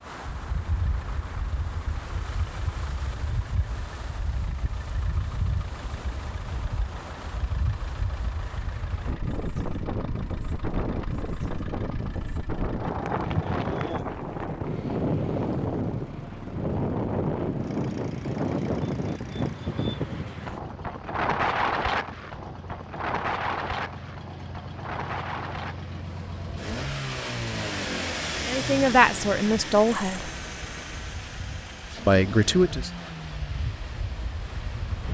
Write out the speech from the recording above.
Anything of that sort in this dull head. By gratuitous